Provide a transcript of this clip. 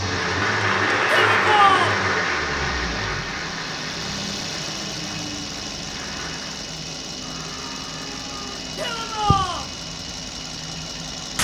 Kill 'em all!